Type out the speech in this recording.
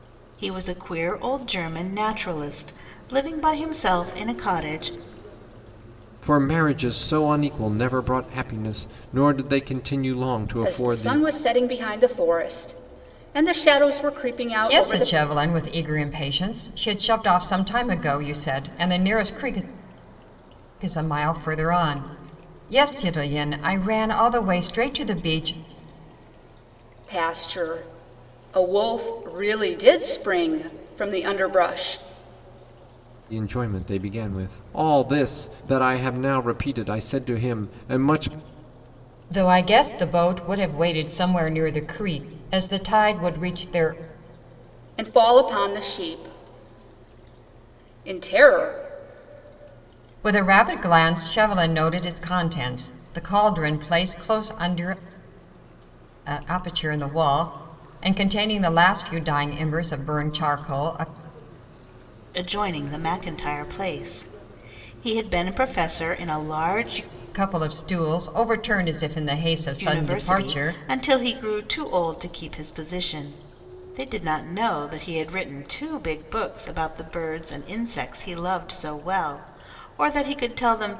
He was a queer old German naturalist, living by himself in a cottage. For marriages so unequal never brought happiness, nor did they continue long to afford. As the sun was setting behind the forest, and the shadows were creeping out. Yes, said Chauvelin with eager impatience. She had shoved off some time ago, you said, and the nearest creek is a mile further on. Yes, citoyen, I ran all the way straight to the beach. Pasture. A wolf really did spring from the underbrush. The enjoyment they began with. All this that I have now repeated I said to him, and much... Though I guessed the boat would have waited somewhere near the creek, as the tide would reach there and fall upon the sheep. In terror. With a rapid glance, Chauvelin noted its contents. The cauldron placed close under an aperture in the wall, and containing the last few dying embers of burned charcoal, adjoining the McIntyre place. He had been a professor in a large couple of stools, overturned as if in the haste of sudden departure, until he grew too old to keep his position. They did not know that he had written 2 big books about the birds and insects he loved so well, or that he could tell them